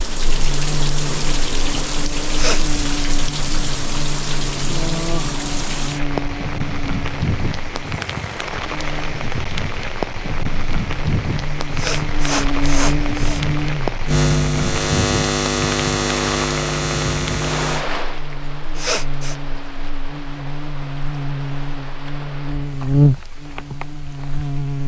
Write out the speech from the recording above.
(no speech)